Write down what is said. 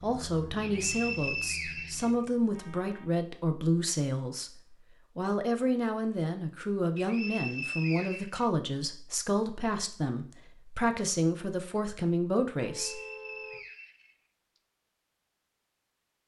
Also tiny sailboats, some of them with bright red or blue sails, while every now and then a crew of young men from one of the colleges sculled past them, practicing for the forthcoming boat race.